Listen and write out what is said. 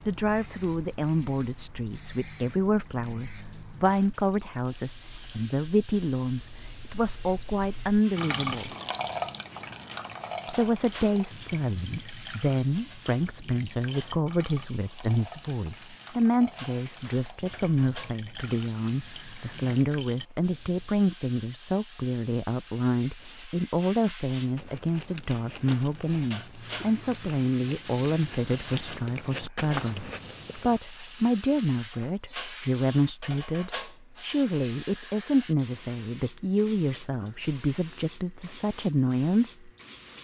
To drive through the elm-bordered streets with everywhere flowers, vine-covered houses, and velvety lawns, it was all quite unbelievable. There was a dazed silence. Then Frank Spencer recovered his wits and his voice. The man's gaze drifted from her face to the arm, the slender wrist, and the tapering fingers so clearly outlined in all their fairness against the dark mahogany, and so plainly all unfitted for strife or struggle. "But, my dear Margaret," he remonstrated, "surely it isn't necessary that you yourself should be subjected to such annoyance."